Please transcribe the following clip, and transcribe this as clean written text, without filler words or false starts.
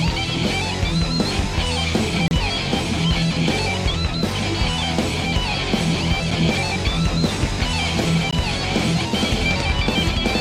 (no speech)